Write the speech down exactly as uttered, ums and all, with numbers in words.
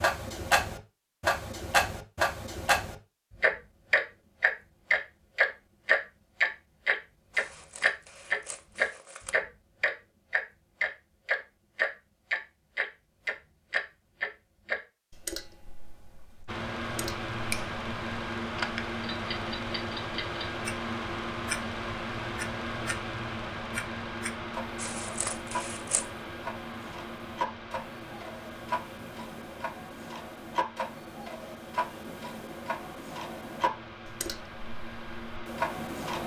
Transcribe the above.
(no speech)